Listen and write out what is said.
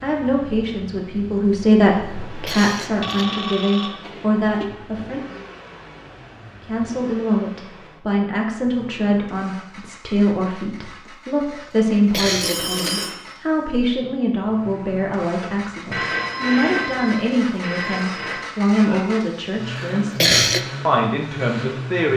I have no patience with people who say that cats are unforgiving or that a friend cancelled in a moment by an accidental tread on its tail or feet. Look, the same party determined how patiently a dog will bear a like accident. You might have done anything with him, flung him over the church, for instance. Find in terms of theory.